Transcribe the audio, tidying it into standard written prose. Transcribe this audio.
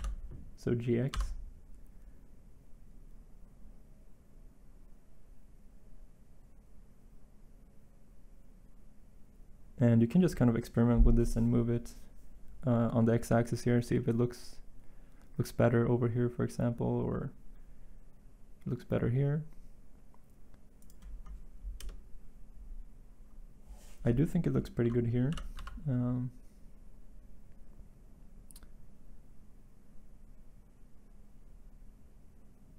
So gx and you can just kind of experiment with this and move it on the x-axis here, see if it looks better over here, for example, or it looks better here. I do think it looks pretty good here.